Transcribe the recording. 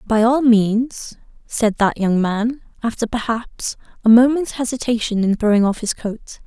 "By all means," said that young man, after perhaps a moment's hesitation in throwing off his coat.